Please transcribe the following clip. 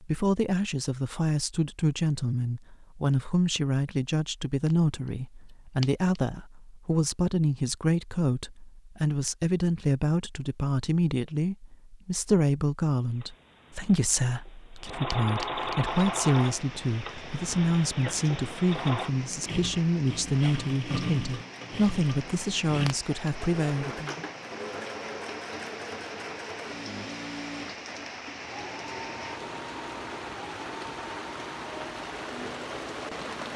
Before the ashes of the fire stood 2 gentlemen, one of whom she rightly judged to be the notary, and the other, who was buttoning his great coat, and was evidently about to depart immediately, Mr. Abel Garland. "Thank you, sir," Kit replied, and quite seriously too, for this announcement seemed to free him from the suspicion which the notary had hinted. Nothing but this assurance could have prevailed.